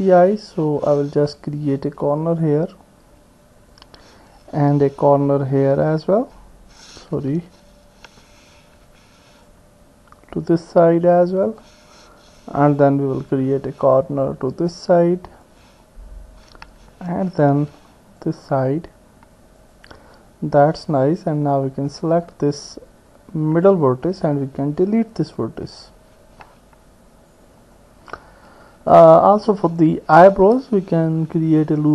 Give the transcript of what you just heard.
So I will just create a corner here and a corner here as well, to this side as well, and then we will create a corner to this side and then this side. That's nice. And now we can select this middle vertex and we can delete this vertex. Also for the eyebrows we can create a loop